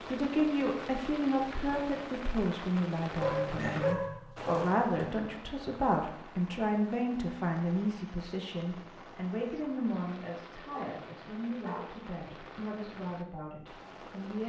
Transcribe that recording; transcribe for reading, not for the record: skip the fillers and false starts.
Did it give you a feeling of perfect repose when you lie down? Or rather, don't you toss about and try in vain to find an easy position and wake in the morning as tired as when you went to bed? What is right about it? In the